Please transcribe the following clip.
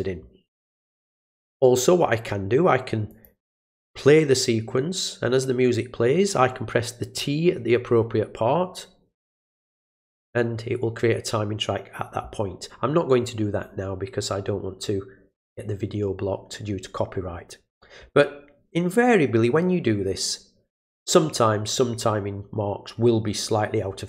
in. Also, what I can do, I can play the sequence, and as the music plays, I can press the T at the appropriate part, and it will create a timing track at that point. I'm not going to do that now because I don't want to get the video blocked due to copyright. But invariably, when you do this, sometimes some timing marks will be slightly out of